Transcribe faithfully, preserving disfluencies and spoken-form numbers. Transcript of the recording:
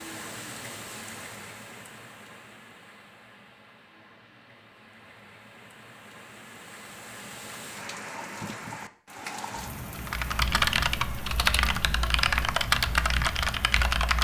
(no speech)